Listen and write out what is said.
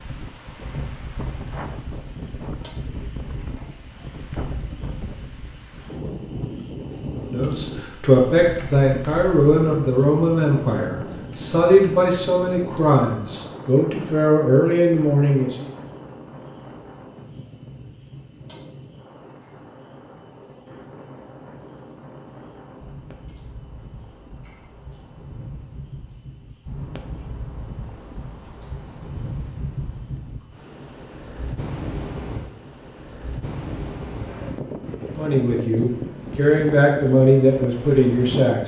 Notes to affect the entire ruin of the Roman Empire, sullied by so many crimes. Go to Pharaoh early in the morning as money with you, carrying back the money that was put in your sacks.